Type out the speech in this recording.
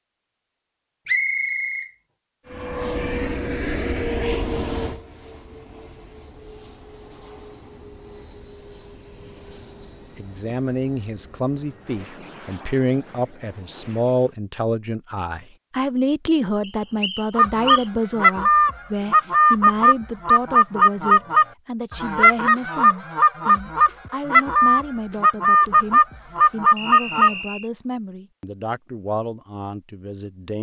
examining his clumsy feet and peering up at his small, intelligent eye. I have lately heard that my brother died at Basora, where he married the daughter of the Wazir, and that she bare him a son. And I will not marry my daughter but to him, in honor of my brother's memory. The doctor waddled on to visit Dame